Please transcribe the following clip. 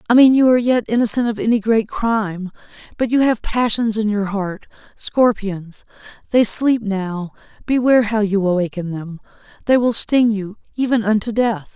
I mean, you are yet innocent of any great crime, but you have passions in your heart, scorpions. They sleep now. Beware how you awaken them. They will sting you, even unto death.